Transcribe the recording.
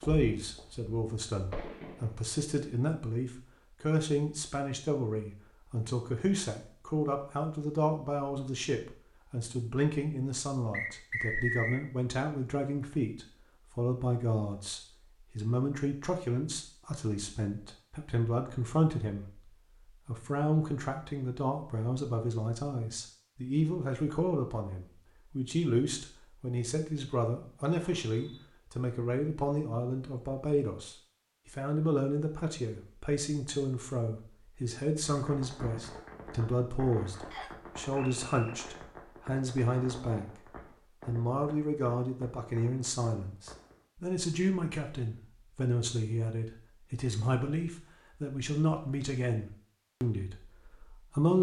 "Please," said Wolverstone, and persisted in that belief, cursing Spanish devilry, until Cahusac crawled up out of the dark bowels of the ship and stood blinking in the sunlight. The Deputy Governor went out with dragging feet, followed by guards, his momentary truculence utterly spent. Captain Blood confronted him, a frown contracting the dark brows above his light eyes. The evil has recoiled upon him, which he loosed when he sent his brother unofficially to make a raid upon the island of Barbados. He found him alone in the patio, pacing to and fro, his head sunk on his breast. Captain Blood paused, shoulders hunched, hands behind his back, and mildly regarded the buccaneer in silence. "Then it's adieu, my captain," venomously he added. "It is my belief that we shall not meet again." Wounded. Among